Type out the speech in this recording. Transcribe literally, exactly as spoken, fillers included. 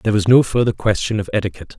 There was no further question of etiquette.